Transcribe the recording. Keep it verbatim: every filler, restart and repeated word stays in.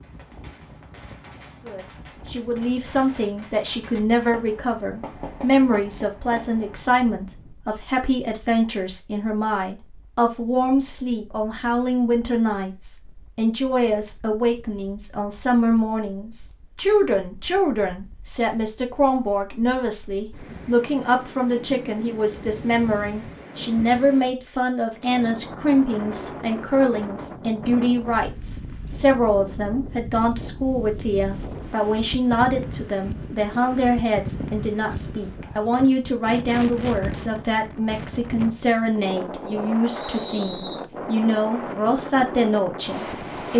She would leave something that she could never recover, memories of pleasant excitement, of happy adventures in her mind, of warm sleep on howling winter nights, and joyous awakenings on summer mornings. "Children, children," said Mister Kronborg nervously, looking up from the chicken he was dismembering. She never made fun of Anna's crimpings and curlings and beauty rights. Several of them had gone to school with Thea, but when she nodded to them, they hung their heads and did not speak. "I want you to write down the words of that Mexican serenade you used to sing. You know, Rosa de Noche.